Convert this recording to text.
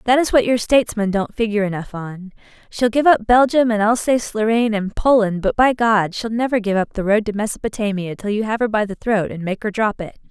That is what your statesmen don't figure enough on. She'll give up Belgium and Alsace-Lorraine and Poland, but by God, she'll never give up the road to Mesopotamia till you have her by the throat and make her drop it.